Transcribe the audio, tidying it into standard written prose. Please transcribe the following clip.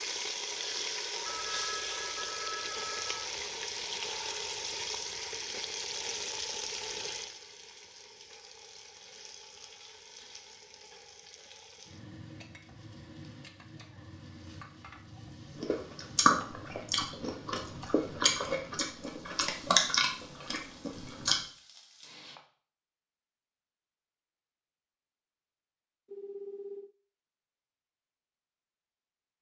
(no speech)